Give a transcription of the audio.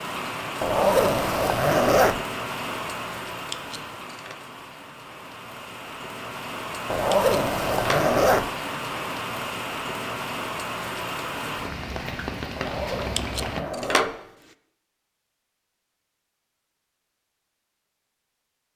(no speech)